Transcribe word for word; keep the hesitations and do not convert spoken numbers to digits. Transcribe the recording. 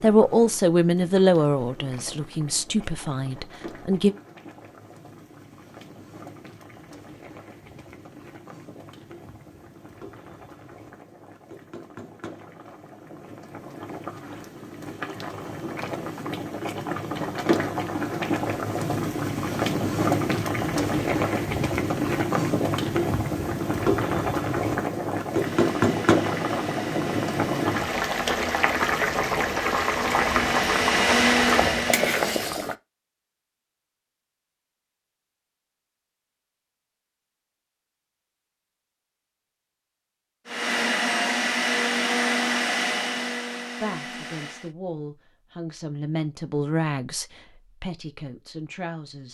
There were also women of the lower orders, looking stupefied and giving back against the wall hung some lamentable rags, petticoats and trousers.